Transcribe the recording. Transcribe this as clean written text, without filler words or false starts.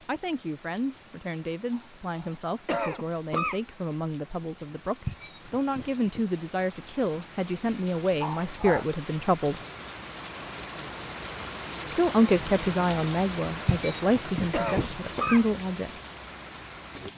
"I thank you, friend," returned David, supplying himself with his royal namesake from among the pebbles of the brook. "Though not given to the desire to kill, had you sent me away, my spirit would have been troubled." Still Uncas kept his eye on Magua, as if life to him possessed but a single object.